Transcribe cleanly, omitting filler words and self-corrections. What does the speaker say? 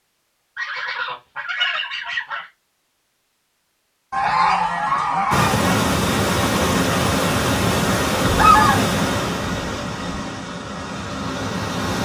(no speech)